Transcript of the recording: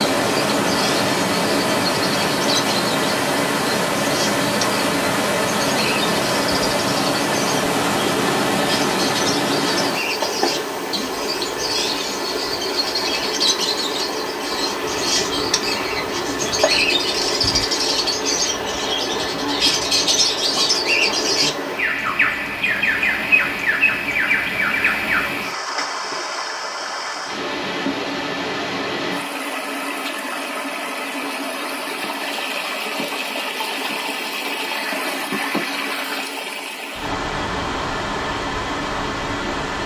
(no speech)